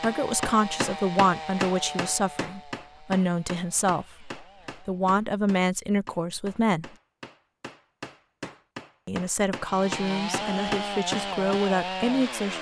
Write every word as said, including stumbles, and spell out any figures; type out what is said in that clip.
Margaret was conscious of the want under which he was suffering, unknown to himself, the want of a man's intercourse with men. In a set of college rooms, and let his riches grow without any exertion